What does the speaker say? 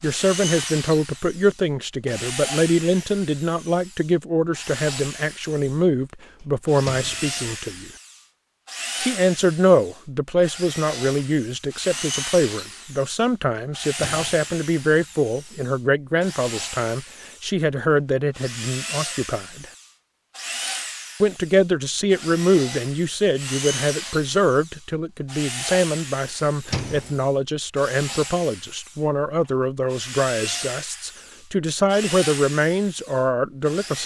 Your servant has been told to put your things together, but Lady Linton did not like to give orders to have them actually moved before my speaking to you." He answered no, the place was not really used except as a playroom, though sometimes, if the house happened to be very full, in her great-grandfather's time, she had heard that it had been occupied. Went together to see it removed, and you said you would have it preserved till it could be examined by some ethnologist or anthropologist, one or other of those Dryasdusts, to decide whether remains or delicacies